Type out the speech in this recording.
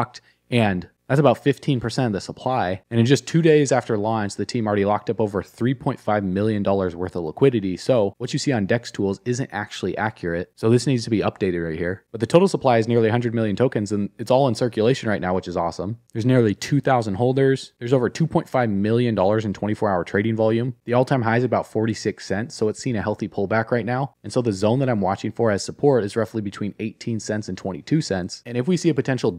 and that's about 15% of the supply. And in just 2 days after launch, the team already locked up over $3.5 million worth of liquidity. So what you see on DEX tools isn't actually accurate. So this needs to be updated right here. But the total supply is nearly 100 million tokens, and it's all in circulation right now, which is awesome. There's nearly 2,000 holders. There's over $2.5 million in 24-hour trading volume. The all-time high is about 46 cents, so it's seen a healthy pullback right now. And so the zone that I'm watching for as support is roughly between 18 cents and 22 cents. And if we see a potential